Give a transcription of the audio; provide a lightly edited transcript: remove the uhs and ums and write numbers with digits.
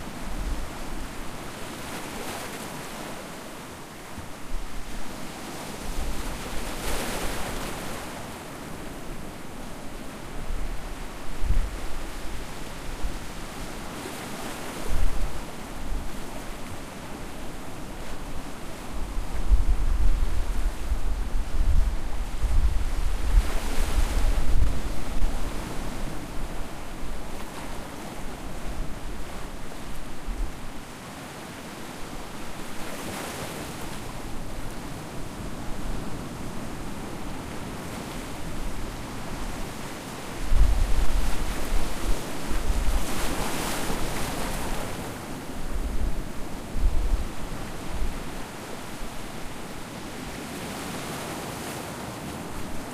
(no speech)